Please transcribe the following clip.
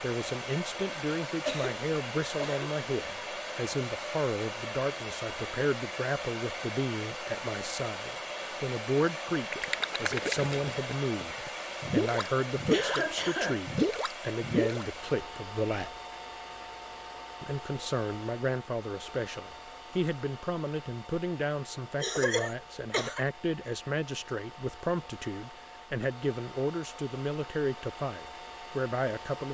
There was an instant during which my hair bristled on my head, as in the horror of the darkness I prepared to grapple with the being at my side, when a board creaked as if someone had moved, and I heard the footsteps retreat, and again the click of the latch. And concerned, my grandfather especially. He had been prominent in putting down some factory riots, and had acted as magistrate with promptitude, and had given orders to the military to fight, whereby a couple